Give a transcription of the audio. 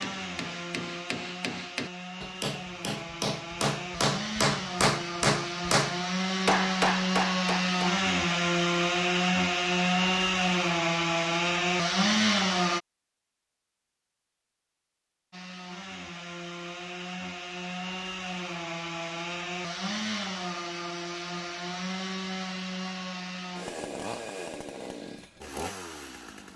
(no speech)